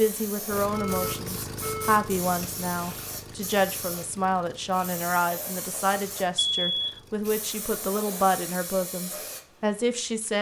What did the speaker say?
busy with her own emotions, happy ones now, to judge from the smile that shone in her eyes and the decided gesture with which she put the little bud in her bosom, as if she said,